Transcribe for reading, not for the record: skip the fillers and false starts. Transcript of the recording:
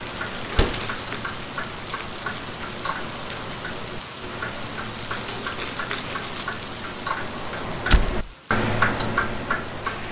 (no speech)